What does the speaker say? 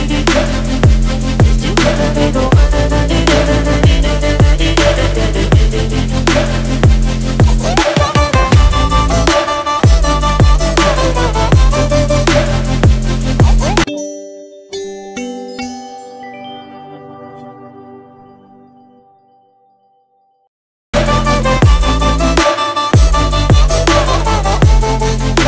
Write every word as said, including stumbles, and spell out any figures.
(no speech)